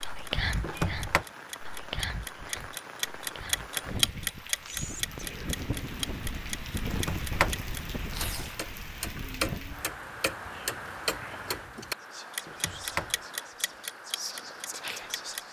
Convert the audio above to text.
(no speech)